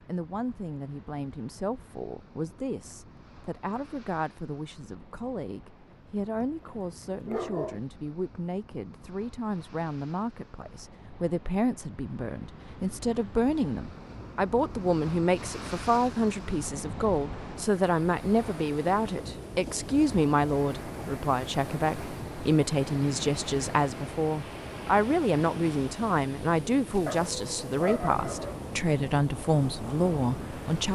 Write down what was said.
And the one thing that he blamed himself for was this, that out of regard for the wishes of a colleague, he had only caused certain children to be whipped naked 3 times round the marketplace, where their parents had been burned, instead of burning them. I bought the woman who makes it for 500 pieces of gold, so that I might never be without it. Excuse me, my lord, replied Schacabac, imitating his gestures as before. I really am not losing time, and I do full justice to the repast. Traded under forms of law on